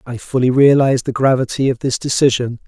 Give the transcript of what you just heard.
I fully realized the gravity of this decision